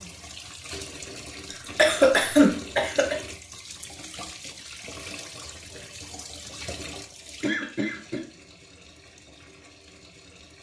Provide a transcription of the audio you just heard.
(no speech)